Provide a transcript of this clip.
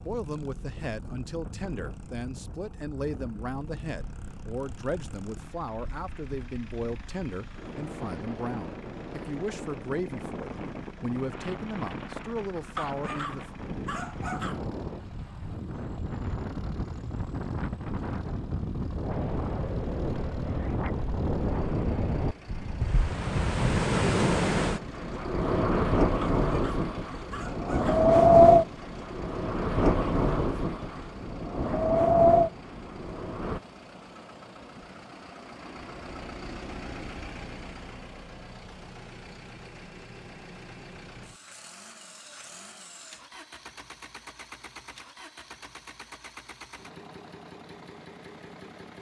Boil them with the head until tender, then split and lay them round the head, or dredge them with flour after they've been boiled tender and fry them brown. If you wish for gravy for them, when you have taken them out, stir a little flour into the